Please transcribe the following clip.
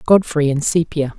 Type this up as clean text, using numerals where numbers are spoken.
Godfrey and Sepia.